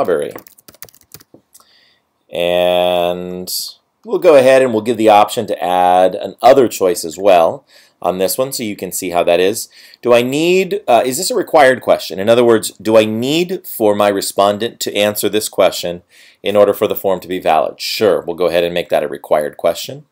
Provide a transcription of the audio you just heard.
strawberry. And we'll go ahead and we'll give the option to add an other choice as well on this one, so you can see how that is. Do I need, is this a required question? In other words, do I need for my respondent to answer this question in order for the form to be valid? Sure, we'll go ahead and make that a required question.